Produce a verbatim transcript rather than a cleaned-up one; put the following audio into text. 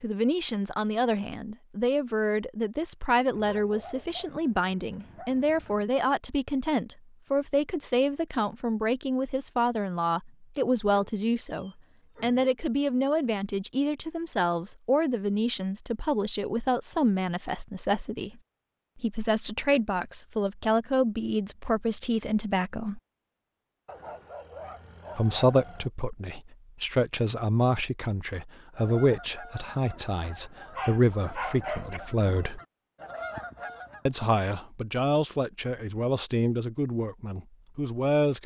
To the Venetians, on the other hand, they averred that this private letter was sufficiently binding, and therefore they ought to be content, for if they could save the Count from breaking with his father-in-law, it was well to do so, and that it could be of no advantage either to themselves or the Venetians to publish it without some manifest necessity. He possessed a trade box full of calico, beads, porpoise teeth, and tobacco. From Southwark to Putney stretches a marshy country over which, at high tides, the river frequently flowed. It's higher, but Giles Fletcher is well esteemed as a good workman, whose wares